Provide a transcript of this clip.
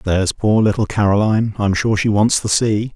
There's poor little Caroline, I'm sure she wants the sea.